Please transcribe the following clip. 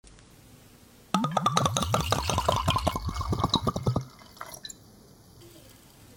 (no speech)